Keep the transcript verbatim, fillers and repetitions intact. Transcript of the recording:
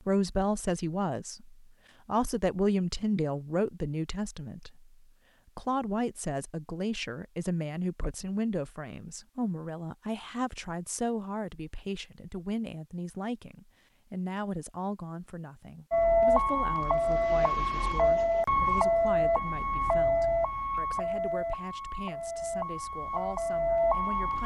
Rosebell says he was. Also that William Tyndale wrote the New Testament. Claude White says a glacier is a man who puts in window frames. Oh, Marilla, I have tried so hard to be patient and to win Anthony's liking, and now it has all gone for nothing. It was a full hour before quiet was restored, but it was a quiet that might be felt. I had to wear patched pants to Sunday school all summer, and when your